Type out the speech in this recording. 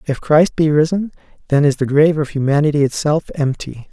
If Christ be risen, then is the grave of humanity itself empty.